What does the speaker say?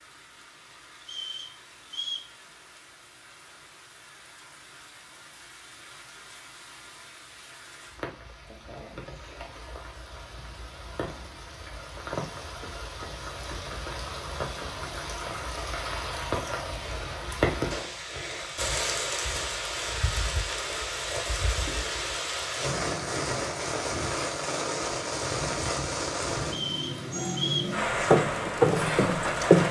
(no speech)